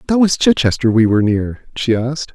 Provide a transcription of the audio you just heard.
"That was Chichester we were near?" she asked.